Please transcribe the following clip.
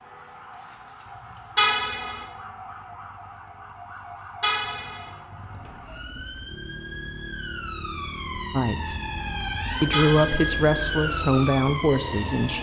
He drew up his restless, homebound horses and